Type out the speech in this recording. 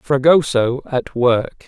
Fragoso at work.